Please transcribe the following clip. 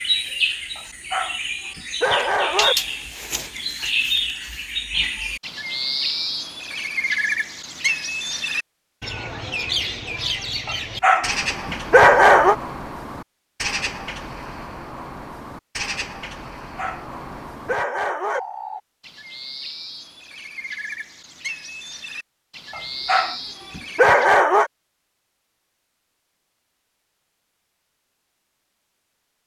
(no speech)